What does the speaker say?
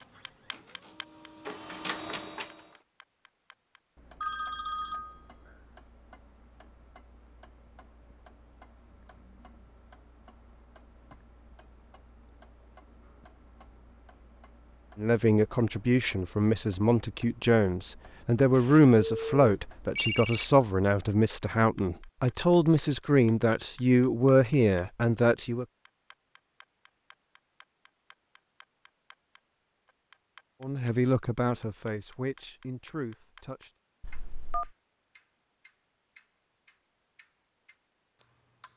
levying a contribution from Mrs. Montacute-Jones, and there were rumours afloat that she got a sovereign out of Mr. Houghton. I told Mrs. Green that you were here, and that you were one heavy look about her face, which, in truth, touched